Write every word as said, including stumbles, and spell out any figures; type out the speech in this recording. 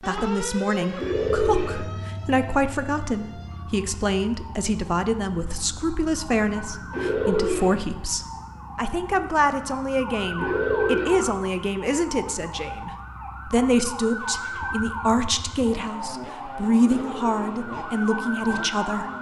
Got them this morning. Cook! And I'd quite forgotten, he explained as he divided them with scrupulous fairness into four heaps. I think I'm glad it's only a game. It is only a game, isn't it? Said Jane. Then they stood in the arched gatehouse, breathing hard and looking at each other.